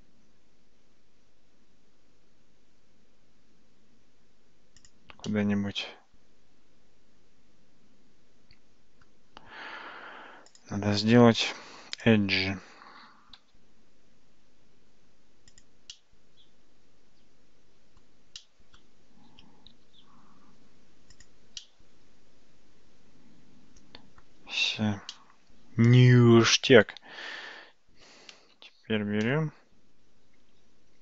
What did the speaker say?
Куда-нибудь надо сделать edge. Все. Ништяк. Теперь берем